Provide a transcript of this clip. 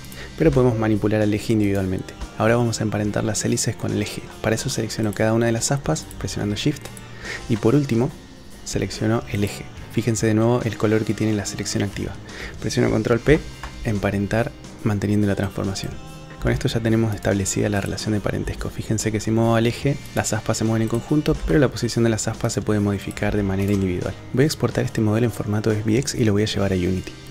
pero podemos manipular al eje individualmente. Ahora vamos a emparentar las hélices con el eje. Para eso selecciono cada una de las aspas presionando Shift y por último selecciono el eje. Fíjense de nuevo el color que tiene la selección activa. Presiono Control P, emparentar manteniendo la transformación. Con esto ya tenemos establecida la relación de parentesco. Fíjense que si muevo al eje, las aspas se mueven en conjunto, pero la posición de las aspas se puede modificar de manera individual. Voy a exportar este modelo en formato SVX y lo voy a llevar a Unity.